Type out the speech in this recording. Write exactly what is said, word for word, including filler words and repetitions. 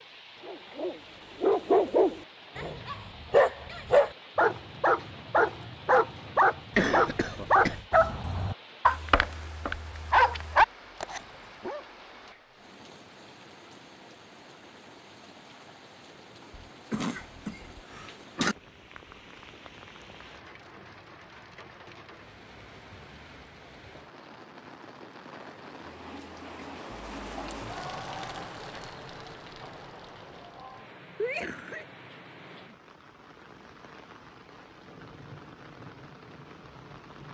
(no speech)